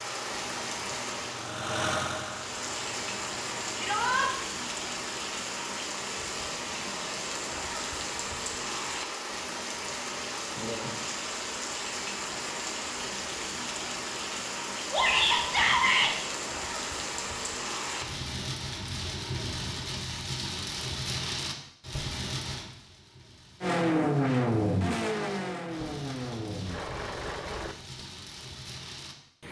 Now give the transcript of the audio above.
(no speech)